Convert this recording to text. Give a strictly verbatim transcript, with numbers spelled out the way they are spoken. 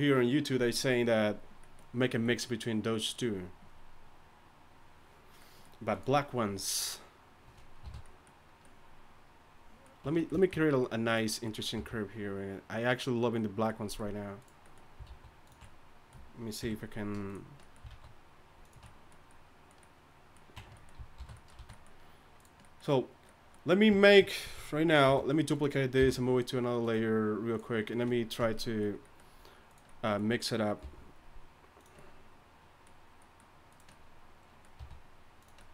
here on YouTube, they're saying that make a mix between those two. But black ones. Let me let me create a, a nice, interesting curve here. I actually loving the black ones right now. Let me see if I can. So let me make right now. Let me duplicate this and move it to another layer real quick, and let me try to uh, mix it up.